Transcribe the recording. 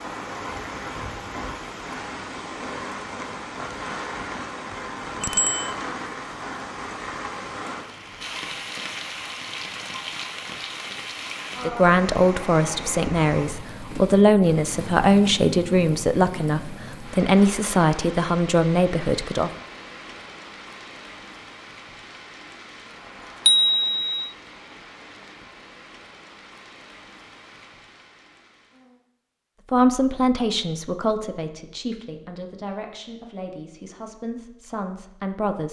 The grand old forest of St. Mary's, or the loneliness of her own shaded rooms at Luckenough than any society the humdrum neighbourhood could offer. The farms and plantations were cultivated chiefly under the direction of ladies whose husbands, sons and brothers